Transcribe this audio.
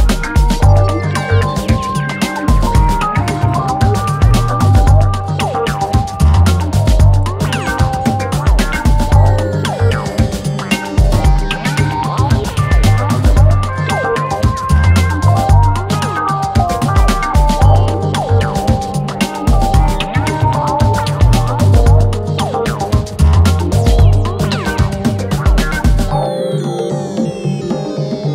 (no speech)